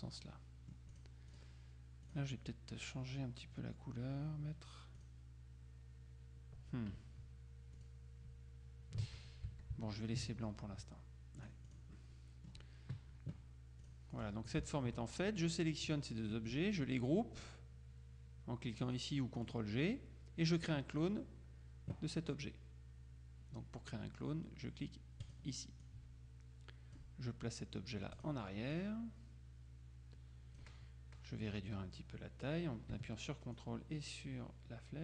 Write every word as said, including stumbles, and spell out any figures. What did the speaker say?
sens-là. Là, je vais peut-être changer un petit peu la couleur, mettre... Hmm. Bon, je vais laisser blanc pour l'instant. Voilà, donc cette forme étant faite, je sélectionne ces deux objets, je les groupe en cliquant ici ou contrôle G, et je crée un clone de cet objet. Donc pour créer un clone, je clique ici. Je place cet objet-là en arrière. Je vais réduire un petit peu la taille en appuyant sur contrôle et sur la flèche.